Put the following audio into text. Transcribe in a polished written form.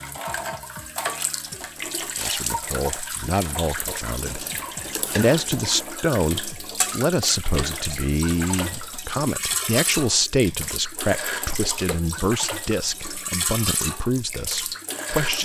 Answered Nicole, not at all confounded. And as to the stone, let us suppose it to be a comet. The actual state of this cracked, twisted, and burst disk abundantly proves this. Question